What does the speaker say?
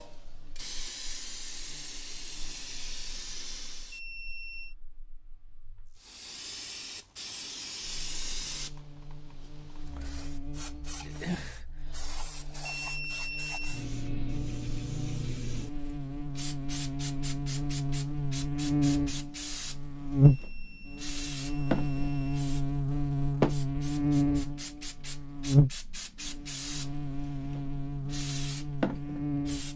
(no speech)